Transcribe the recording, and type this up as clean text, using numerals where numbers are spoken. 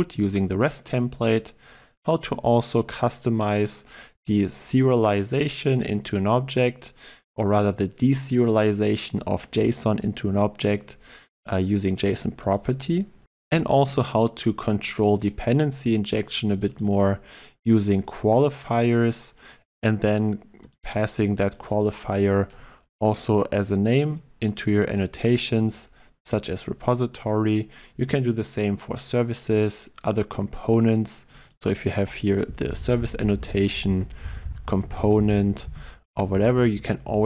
using the REST template, how to also customize the serialization into an object, or rather the deserialization of JSON into an object using JSON property, and also how to control dependency injection a bit more using qualifiers and then passing that qualifier also as a name into your annotations, such as repository. You can do the same for services, other components. So if you have here the service annotation component or whatever, you can always